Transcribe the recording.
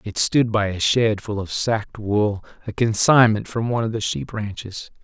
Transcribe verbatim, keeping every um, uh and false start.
It stood by a shed full of sacked wool, a consignment from one of the sheep ranches.